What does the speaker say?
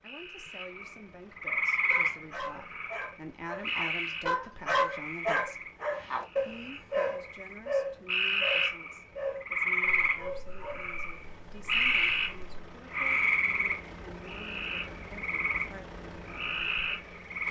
I want to sell you some bank bills, was the reply, and Adam Adams dumped the package on the desk. He that was generous to munificence is now absolutely easy, descending to the most pitiful and meddling over every trifling matter.